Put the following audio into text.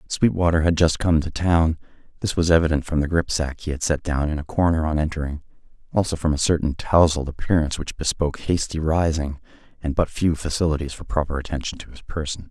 Sweetwater had just come to town. This was evident from the gripsack he had set down in a corner on entering, also from a certain tousled appearance which bespoke hasty rising and but few facilities for proper attention to his person.